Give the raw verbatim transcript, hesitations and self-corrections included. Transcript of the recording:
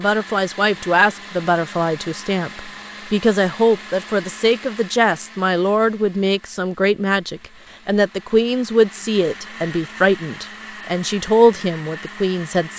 butterfly's wife to ask the butterfly to stamp, because I hoped that for the sake of the jest my lord would make some great magic, and that the queens would see it and be frightened. And she told him what the queens had